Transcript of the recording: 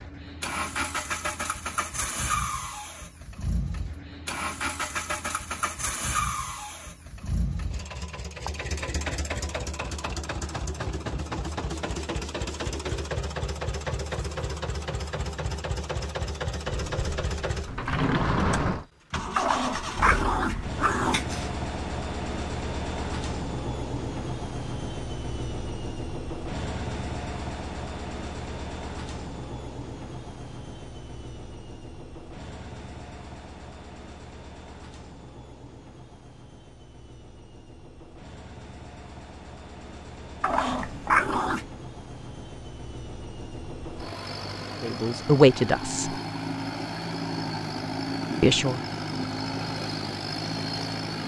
Awaited us. Be assured.